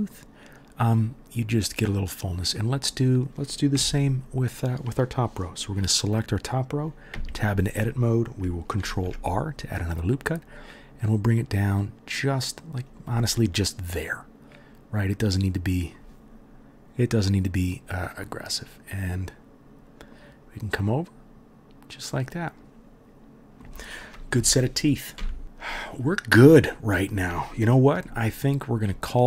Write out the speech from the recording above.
you just get a little fullness. And let's do the same with our top row. So we're going to select our top row, tab into edit mode. We will Control R to add another loop cut, and we'll bring it down just like, honestly, just there, right? It doesn't need to be aggressive. And we can come over just like that. Good set of teeth. We're good right now. You know what? I think we're going to call